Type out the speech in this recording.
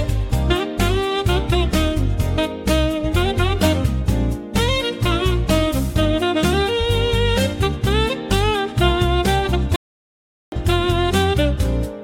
(no speech)